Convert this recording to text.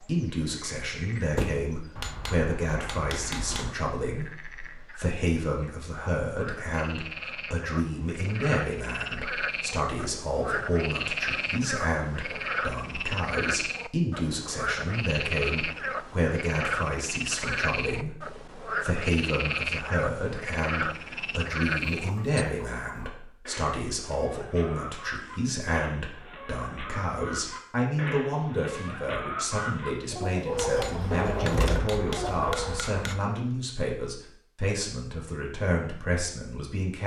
In due succession there came Where the Gadfly Ceased from Troubling, The Haven of the Herd, and A Dream in Dairyland, studies of walnut trees and dun cows. In due succession there came Where the Gadfly Ceased from Troubling, The Haven of the Herd, and A Dream in Dairyland, studies of walnut trees and dun cows. I mean the wander fever which suddenly displayed itself in managing editorial staffs of certain London newspapers. Facement of the returned pressman was being